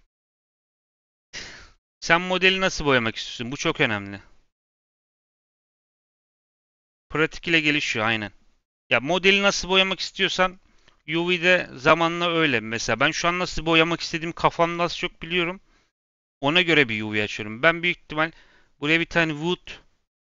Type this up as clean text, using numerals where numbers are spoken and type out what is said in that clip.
Sen modeli nasıl boyamak istiyorsun? Bu çok önemli. Pratik ile gelişiyor aynen. Ya modeli nasıl boyamak istiyorsan UV'de zamanla öyle. Mesela ben şu an nasıl boyamak istediğim kafamda az çok biliyorum. Ona göre bir UV açıyorum. Ben büyük ihtimal buraya bir tane wood